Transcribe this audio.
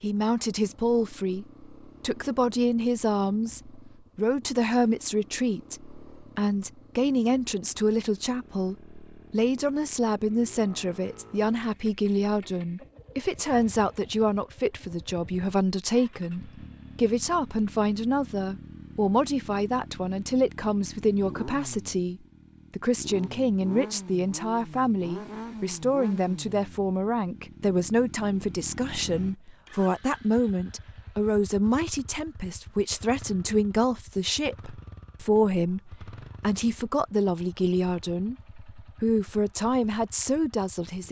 He mounted his palfrey, took the body in his arms, rode to the hermit's retreat, and, gaining entrance to a little chapel, laid on a slab in the centre of it the unhappy Guilliadun. If it turns out that you are not fit for the job you have undertaken, give it up and find another, or modify that one until it comes within your capacity. The Christian king enriched the entire family, restoring them to their former rank. There was no time for discussion, for at that moment arose a mighty tempest which threatened to engulf the ship for him, and he forgot the lovely Guilliadun, who for a time had so dazzled his